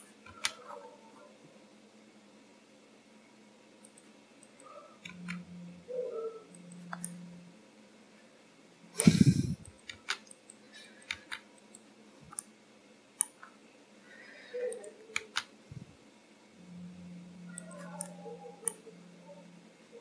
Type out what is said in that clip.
(no speech)